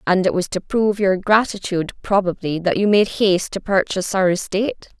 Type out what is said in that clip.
and it was to prove your gratitude, probably, that you made haste to purchase our estate.